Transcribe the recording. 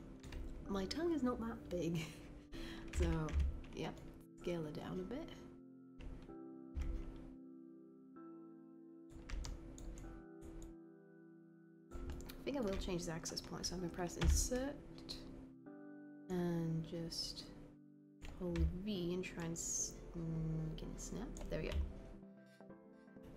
My tongue is not that big, so yep, scale it down a bit. I think I will change the access point, so I'm going to press insert and just hold V and try and snap. There we go.